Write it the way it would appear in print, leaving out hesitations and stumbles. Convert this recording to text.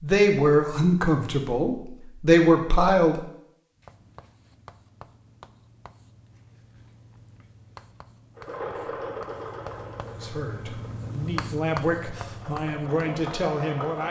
They were uncomfortable. They were piled heard. Neath Labwick, I am going to tell him what